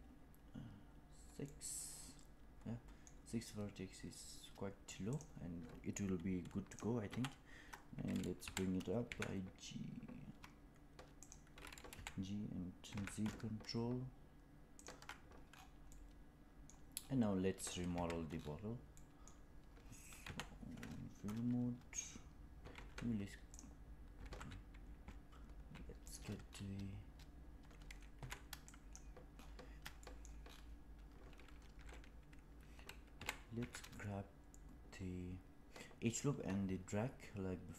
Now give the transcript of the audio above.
6. Yeah, 6 vertex is quite low and it will be good to go, I think. And let's bring it up by G and Z control. And now let's remodel the bottle. So view mode, let's get the let's grab the H loop and the drag like before.